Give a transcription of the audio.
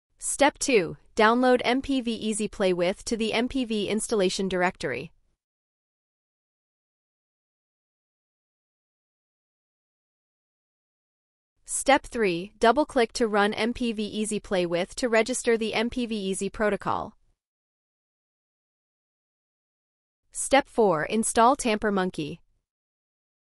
Step 2. Download MPV Easy Play With to the MPV installation directory. Step 3. Double-click to run MPV Easy Play With to register the MPV Easy protocol. Step 4. Install Tamper Monkey.